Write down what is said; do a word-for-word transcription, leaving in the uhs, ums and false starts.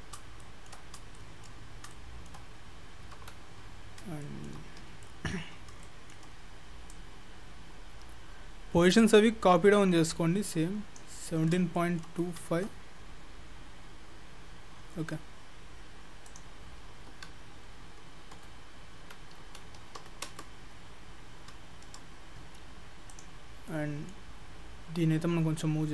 Positions అవి copy down చేసుకోండి same seventeen point two five. Okay, and దీని అయితే మనం కొంచెం మూవ్